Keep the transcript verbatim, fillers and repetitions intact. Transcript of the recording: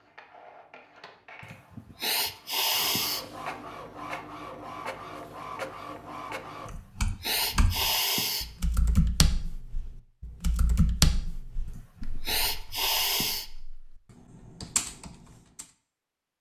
(no speech)